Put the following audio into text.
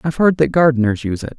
I've heard that gardeners use it.